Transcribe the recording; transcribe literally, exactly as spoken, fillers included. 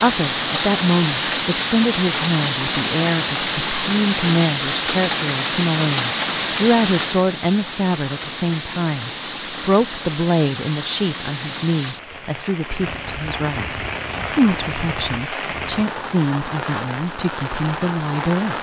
Uthas, at that moment, extended his hand with the air of supreme command which characterized him alone, drew out his sword and the scabbard at the same time, broke the blade in the sheath on his knee, and threw the pieces to his right. From this reflection, chance seemed, as it were, to continue the lie direct.